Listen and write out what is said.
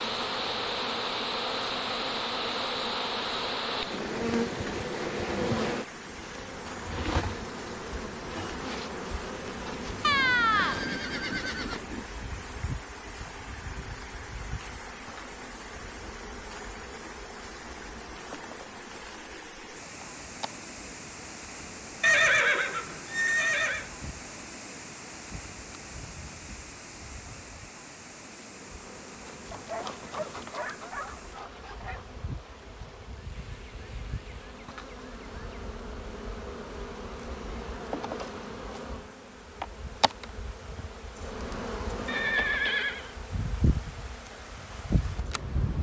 (no speech)